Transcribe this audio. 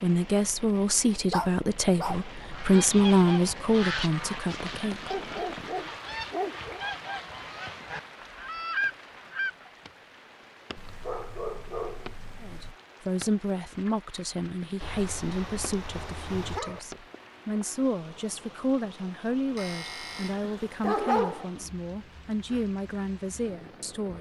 When the guests were all seated about the table, Prince Milan was called upon to cut the cake. Frozen Breath mocked at him, and he hastened in pursuit of the fugitives. Mansour, just recall that unholy word, and I will become caliph once more, and you my Grand Vizier. Story.